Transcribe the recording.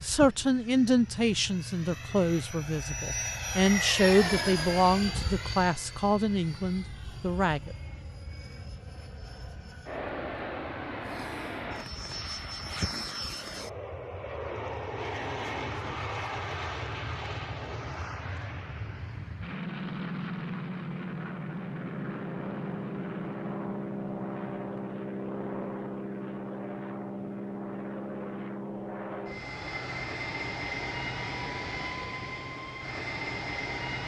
Certain indentations in their clothes were visible, and showed that they belonged to the class called in England the ragged.